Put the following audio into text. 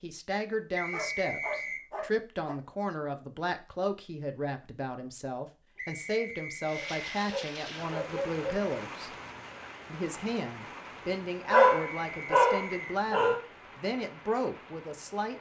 He staggered down the steps, tripped on the corner of the black cloak he had wrapped about himself, and saved himself by catching at one of the blue pillars. His hand, bending outward like a distended bladder, then it broke with a slight